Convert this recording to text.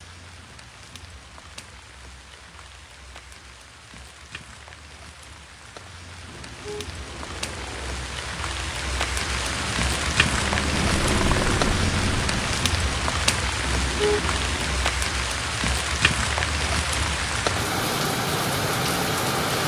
(no speech)